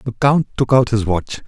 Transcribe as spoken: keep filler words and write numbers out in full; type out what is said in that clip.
The Count took out his watch.